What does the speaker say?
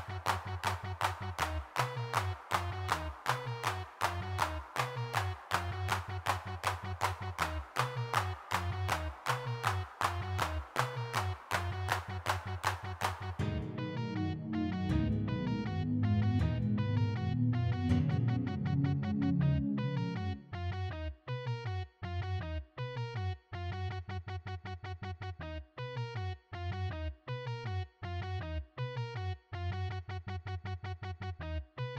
(no speech)